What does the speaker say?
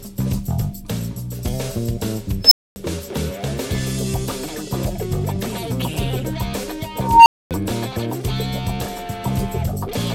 (no speech)